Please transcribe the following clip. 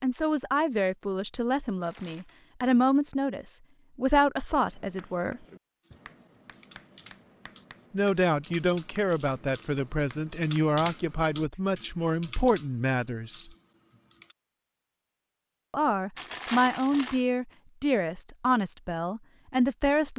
and so was I very foolish to let him love me, at a moment's notice, without a thought, as it were. No doubt you don't care about that for the present, and you are occupied with much more important matters. You are my own dear, dearest, honest Belle, and the fairest